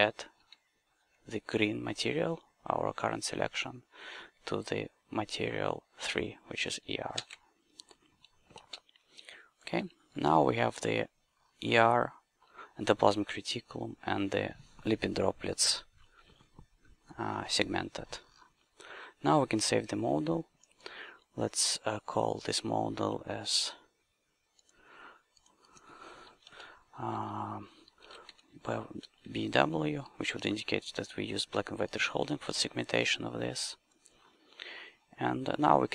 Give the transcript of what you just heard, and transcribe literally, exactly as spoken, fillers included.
add the green material, our current selection, to the material three, which is E R. Okay, now we have the E R, endoplasmic reticulum, and the lipid droplets uh, segmented. Now we can save the model. Let's uh, call this model as uh, B W, which would indicate that we use black and white thresholding for segmentation of this. And uh, now we